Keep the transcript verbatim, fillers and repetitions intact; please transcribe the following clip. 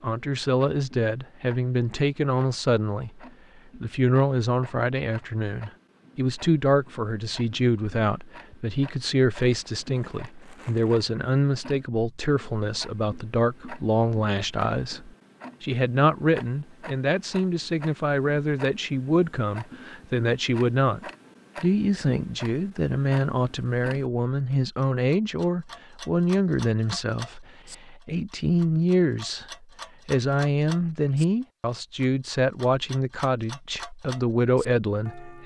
Aunt Drusilla is dead, having been taken almost suddenly. The funeral is on Friday afternoon. It was too dark for her to see Jude without, but he could see her face distinctly, and there was an unmistakable tearfulness about the dark, long-lashed eyes. She had not written, and that seemed to signify rather that she would come than that she would not. "Do you think, Jude, that a man ought to marry a woman his own age, or one younger than himself? Eighteen years as I am than he?" Whilst Jude sat watching the cottage of the widow Edlin,